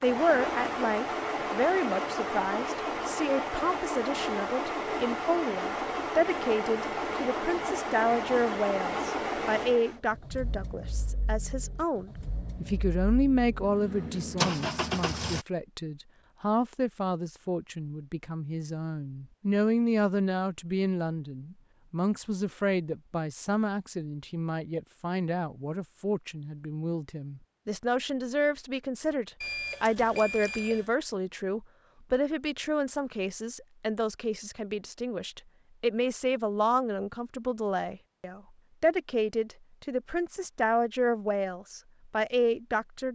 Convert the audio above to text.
They were, at length, very much surprised to see a pompous edition of it, in folio, dedicated to the Princess Dowager of Wales, by a Dr. Douglas, as his own. If he could only make Oliver dishonest, Monks reflected, half their father's fortune would become his own. Knowing the other now to be in London, Monks was afraid that by some accident he might yet find out what a fortune had been willed him. This notion deserves to be considered. I doubt whether it be universally true, but if it be true in some cases, and those cases can be distinguished, it may save a long and uncomfortable delay. Dedicated to the Princess Dowager of Wales, by a Dr.